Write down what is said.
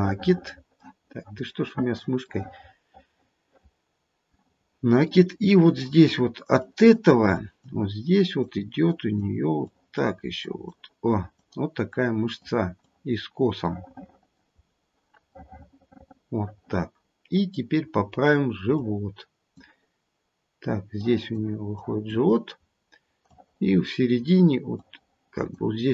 Накид. Так, ты что ж у меня с мышкой? Накид. И вот здесь вот от этого, вот здесь вот идет у нее вот так еще вот. О, вот такая мышца и скосом. Вот так. И теперь поправим живот. Так, здесь у нее выходит живот. И в середине, вот как бы вот здесь.